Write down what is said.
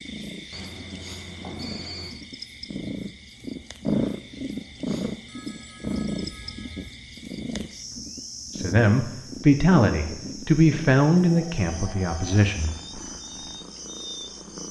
To them, fatality, to be found in the camp of the opposition.